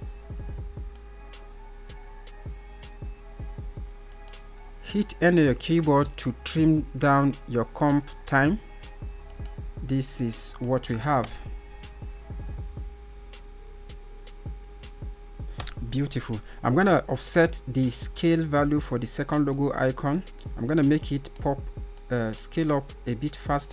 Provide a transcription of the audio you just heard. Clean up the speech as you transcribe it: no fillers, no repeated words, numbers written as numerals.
Hit N on your keyboard to trim down your comp time. This is what we have. Beautiful. I'm gonna offset the scale value for the second logo icon. I'm gonna make it pop scale up a bit faster.